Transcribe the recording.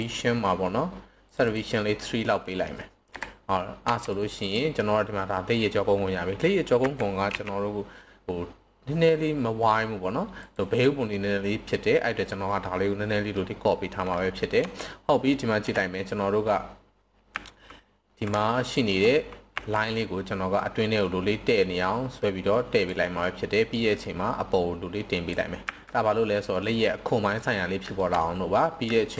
vision မှာပေါ့နော် vision လေး3လောက်ပေးလိုက်မယ်အဲ့ဆိုလို့ရှိရင်ကျွန်တော်တို့ဒီမှာဒါလက်ရကြောကုန်းကုန်ရပြီလက်ရကြောကုန်းကုန်ကကျွန်တော်တို့ဟိုနည်းနည်းလေးမဝိုင်းဘူးပေါ့နော်ဆိုဘဲဥပုံနည်းနည်းလေးဖြစ်တယ်အဲ့ဒါကျွန်တော်ကဒါလေးကိုနည်းနည်းလေးတို့ဒီ copy ထားမှာပဲဖြစ်တယ်ဟုတ်ပြီဒီမှာကြည့်လိုက်မယ်ကျွန်တော်တို့ကဒီမှာရှိနေတဲ့ line လေးကိုကျွန်တော်ကအတွင်းထဲကိုလိုလေးတဲ့နေအောင်ဆွဲပြီးတော့တဲ့ပေးလိုက်မှာပဲဖြစ်တယ်ပြီးရဲ့အချိန်မှာအပေါ်ကိုလိုလေးတင်ပေးလိုက်မယ်ဒါဘာလို့လဲဆိုတော့လက်ရအခွန်ပိုင်းဆိုင်ရာလေးဖြစ်ပေါ်လာအောင်လို့ပါပြီးတဲ့အချိန်